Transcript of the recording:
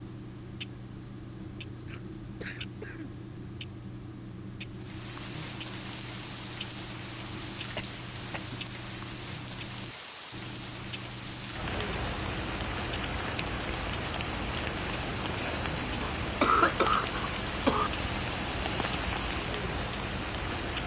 (no speech)